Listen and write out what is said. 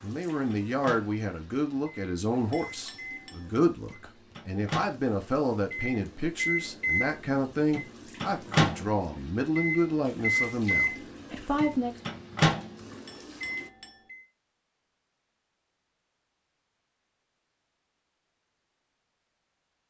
When they were in the yard, we had a good look at his own horse. A good look. And if I'd been a fellow that painted pictures and that kind of thing, I could draw a middling good likeness of him now. At 5 next...